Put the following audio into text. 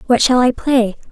What shall I play?